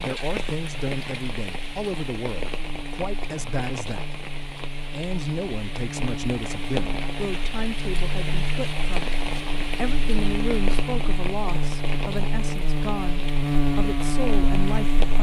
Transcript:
There are things done every day, all over the world, quite as bad as that. And no one takes much notice of them. The timetable had been flipped from it. Everything in the room spoke of a loss, of an essence gone, of its soul and life departed.